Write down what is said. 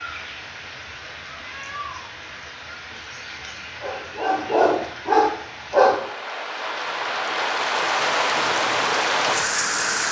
(no speech)